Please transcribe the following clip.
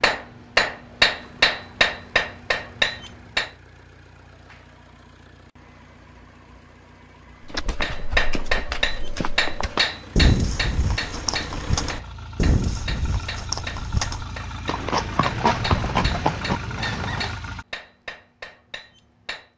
(no speech)